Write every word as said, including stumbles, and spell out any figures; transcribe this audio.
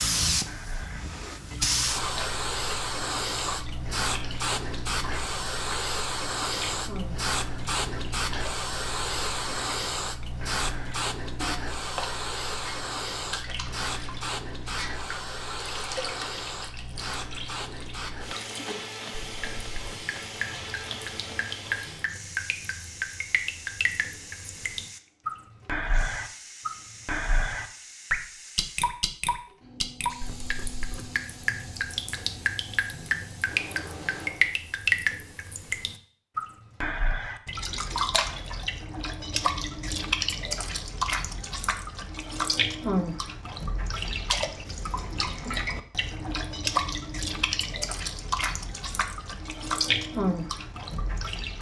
Hmm. Hmm.